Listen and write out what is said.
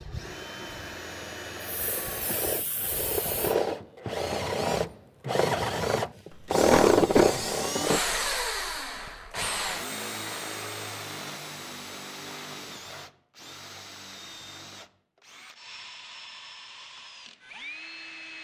(no speech)